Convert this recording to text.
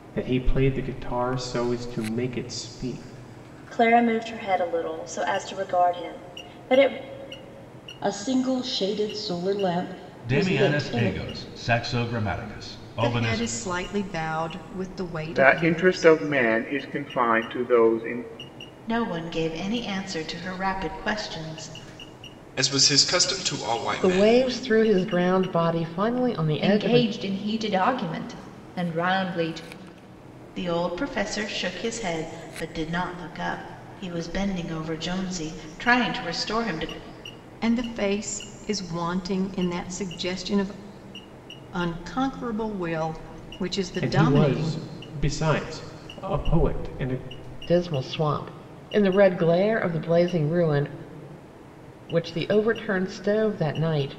That he played the guitar so as to make it speak. Clara moved her head a little so as to regard him, but a single shaded solar lamp. Damianus Agos, Saxo Grammaticus. The head is slightly bowed with the weight. That interest of man is confined to those in... No one gave any answer to her rapid questions. As was his custom to all white men. The waves threw his drowned body finally on the edge engaged in heated argument, and roundly... The old professor shook his head, but did not look up. He was bending over Jonesy, trying to restore him to... And the face is wanting in that suggestion of unconquerable will, which is the dominating... He was, besides, a poet in a dismal swamp. In the red glare of the blazing ruin, which the overturned stove that night